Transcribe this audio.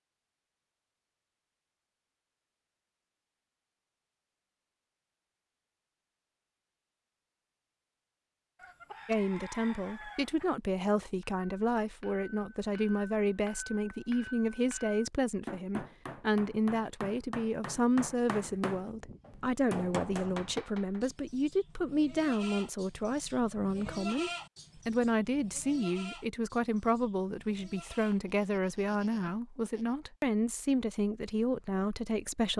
Gained the temple. It would not be a healthy kind of life, were it not that I do my very best to make the evening of his days pleasant for him, and in that way to be of some service in the world. I don't know whether your lordship remembers, but you did put me down once or twice, rather uncommon. And when I did see you, it was quite improbable that we should be thrown together as we are now, was it not? Friends seem to think that he ought now to take special